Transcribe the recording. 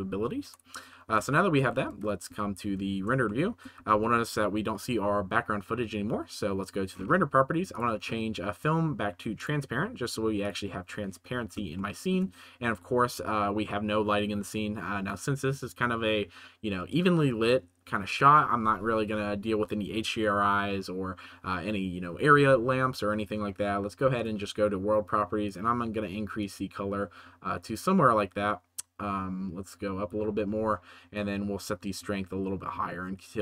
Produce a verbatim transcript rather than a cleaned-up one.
abilities. Uh, so now that we have that, let's come to the rendered view. I uh, want to notice that we don't see our background footage anymore. So let's go to the render properties. I want to change a film back to transparent, just so we actually have transparency in my scene. And of course, uh, we have no lighting in the scene. Uh, now, since this is kind of a, you know, evenly lit kind of shot, I'm not really going to deal with any H D R Is or uh, any, you know, area lamps or anything like that. Let's go ahead and just go to world properties, and I'm going to increase the color uh, to somewhere like that. Um, let's go up a little bit more, and then we'll set the strength a little bit higher until